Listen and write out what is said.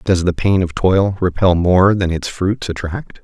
Does the pain of toil repel more than its fruits attract?